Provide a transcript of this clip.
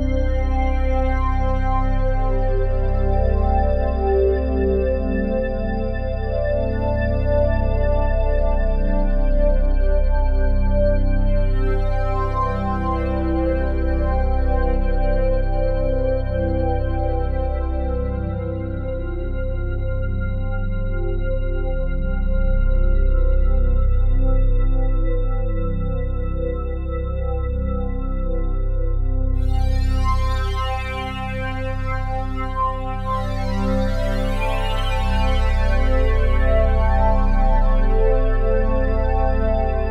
(no speech)